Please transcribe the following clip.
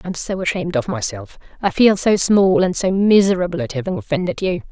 I'm so ashamed of myself. I feel so small and so miserable at having offended you.